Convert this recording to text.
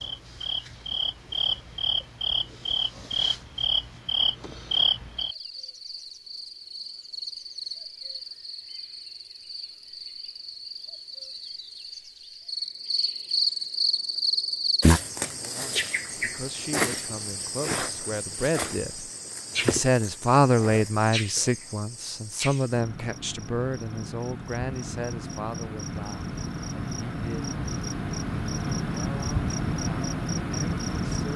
Because she was coming close where the bread did. He said his father laid mighty sick once, and some of them catched a bird, and his old granny said his father would die, and he did.